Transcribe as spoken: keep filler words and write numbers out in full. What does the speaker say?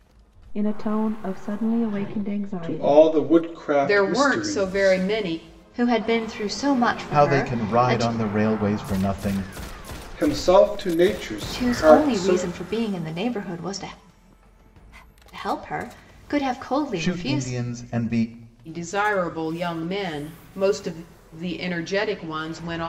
in a tone of suddenly awakened anxiety. To all the woodcraft There mysteries. weren't so very many who had been through so much for How her, they can ride on the railways for nothing. Himself to nature's whose only so reason for being in the neighborhood was to help her, could have coldly Shoot refused Indians and be desirable young men. Most of the energetic ones went